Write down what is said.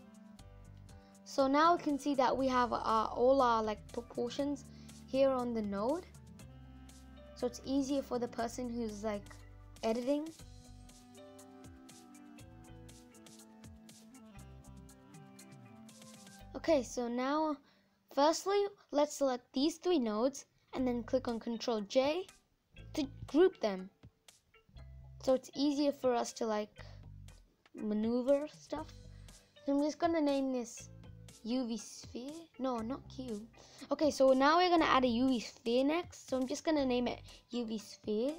So now we can see that we have all our like proportions here on the node. So it's easier for the person who's like editing. Okay, so now firstly, let's select these 3 nodes and then click on Ctrl J to group them. So it's easier for us to like maneuver stuff. So I'm just gonna name this UV sphere. No, not cube. Okay, so now we're gonna add a UV sphere next. So I'm just gonna name it UV sphere.